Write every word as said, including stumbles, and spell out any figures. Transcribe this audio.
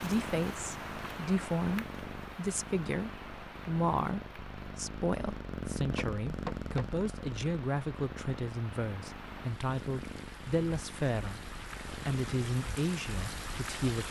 deface, deform, disfigure, mar, spoil. Century composed a geographical treatise in verse entitled Della Sfera, and it is in Asia that he was